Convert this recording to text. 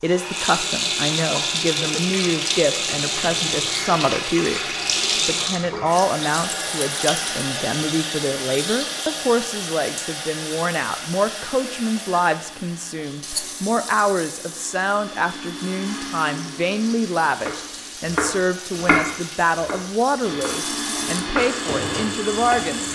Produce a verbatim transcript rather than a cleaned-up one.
It is the custom, I know, to give them a New Year's gift and a present at some other period. But can it all amount to a just indemnity for their labor? The horses' legs have been worn out, more coachmen's lives consumed, more hours of sound afternoon time vainly lavished, and served to win us the battle of Waterloo, and pay for it into the bargain.